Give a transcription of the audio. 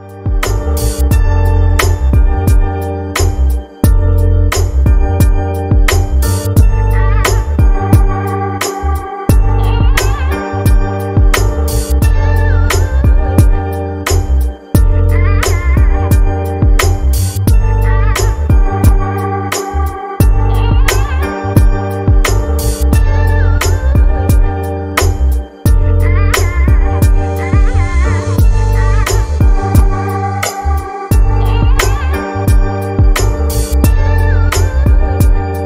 (no speech)